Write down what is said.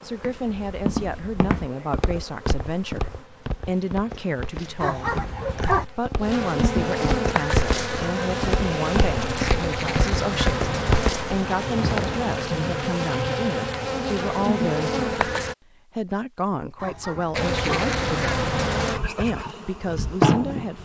Sir Griffin had as yet heard nothing about Greystock's adventure, and did not care to be told. But when once they were at the castle, and had taken warm baths and glasses of sherry, and got themselves dressed and had come down to dinner, they were all very happy. Had not gone quite so well as she liked to have, and because Lucinda had